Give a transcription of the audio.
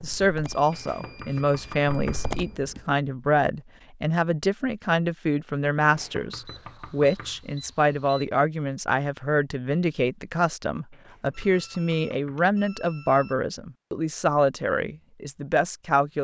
The servants also, in most families, eat this kind of bread, and have a different kind of food from their masters, which, in spite of all the arguments I have heard to vindicate the custom, appears to me a remnant of barbarism. Absolutely solitary is the best calculated